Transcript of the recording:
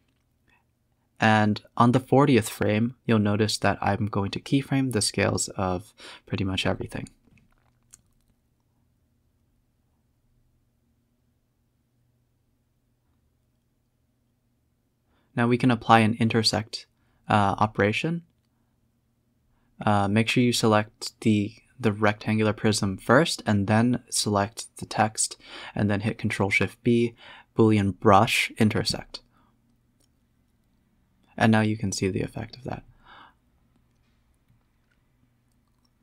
And on the 40th frame, you'll notice that I'm going to keyframe the scales of pretty much everything. Now we can apply an intersect operation. Make sure you select the rectangular prism first, and then select the text, and then hit Ctrl-Shift-B, Boolean brush intersect. And now you can see the effect of that.